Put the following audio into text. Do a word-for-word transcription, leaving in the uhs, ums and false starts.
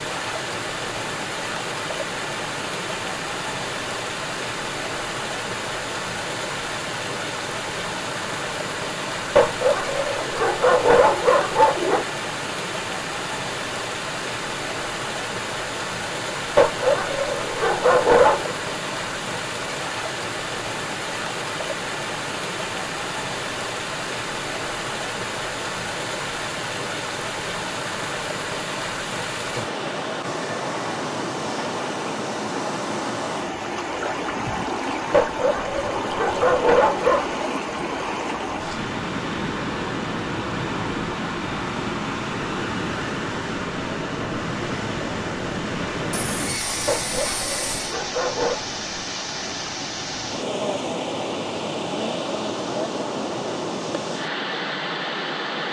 (no speech)